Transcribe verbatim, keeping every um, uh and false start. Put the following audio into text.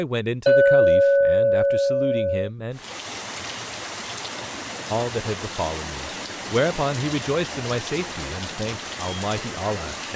I went into the Caliph, and after saluting him and all that had befallen me, whereupon he rejoiced in my safety and thanked Almighty Allah.